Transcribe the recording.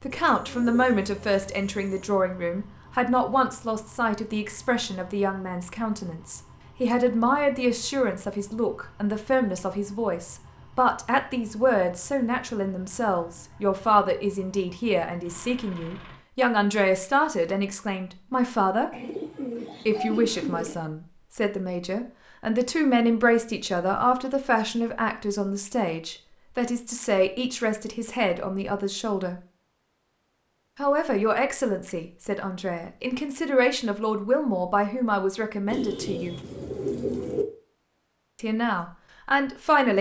The Count, from the moment of first entering the drawing-room, had not once lost sight of the expression of the young man's countenance. He had admired the assurance of his look and the firmness of his voice, but at these words, so natural in themselves, "Your father is indeed here, and is seeking you," young Andreas started and exclaimed, "My father?" "If you wish it, my son," said the Major, and the two men embraced each other after the fashion of actors on the stage, that is to say, each rested his head on the other's shoulder. "However, your Excellency," said Andrea, "in consideration of Lord Wilmore, by whom I was recommended to you here now, and finally